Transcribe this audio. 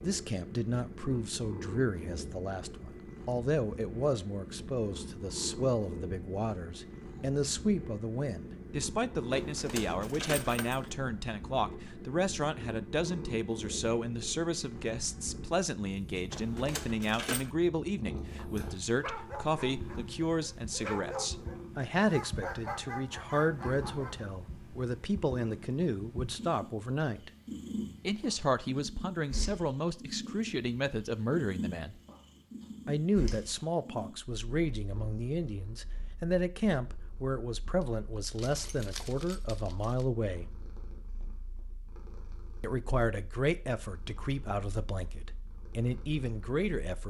This camp did not prove so dreary as the last one, although it was more exposed to the swell of the big waters and the sweep of the wind. Despite the lateness of the hour, which had by now turned 10 o'clock, the restaurant had a dozen tables or so in the service of guests pleasantly engaged in lengthening out an agreeable evening, with dessert, coffee, liqueurs, and cigarettes. I had expected to reach Hardbread's Hotel, where the people in the canoe would stop overnight. In his heart, he was pondering several most excruciating methods of murdering the man. I knew that smallpox was raging among the Indians, and that a camp where it was prevalent was less than a quarter of a mile away. It required a great effort to creep out of the blanket, and an even greater effort